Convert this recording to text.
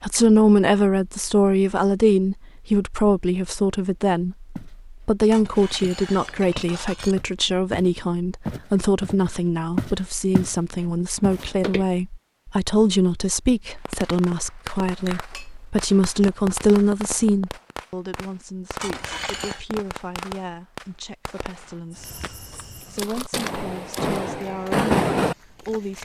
Had Sir Norman ever read the story of Aladdin, he would probably have thought of it then. But the young courtier did not greatly affect literature of any kind, and thought of nothing now but of seeing something when the smoke cleared away. "I told you not to speak," said La Masque quietly, "but you must look on still another scene." Hold it once in the streets, it will purify the air and check the pestilence. So when St. Paul's chose the hour of midnight, all these